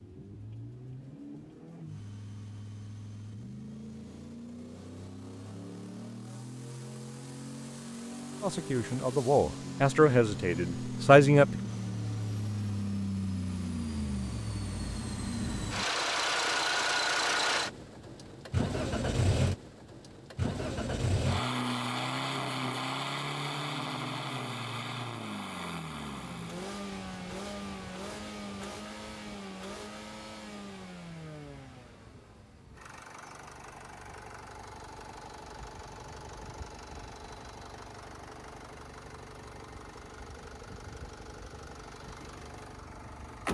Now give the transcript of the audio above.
Prosecution of the war. Castro hesitated, sizing up.